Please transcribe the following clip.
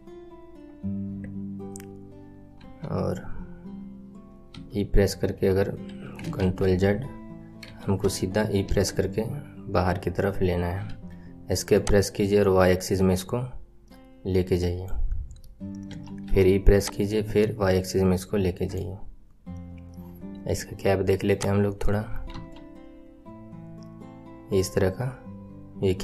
और ई प्रेस करके अगर Ctrl+Z हमको सीधा ई प्रेस करके बाहर की तरफ लेना है। एस्केप प्रेस कीजिए और वाई एक्सिस में इसको लेके जाइए, फिर ई प्रेस कीजिए, फिर वाई एक्सिस में इसको लेके जाइए। इसका कैप देख लेते हैं हम लोग थोड़ा, इस तरह का ये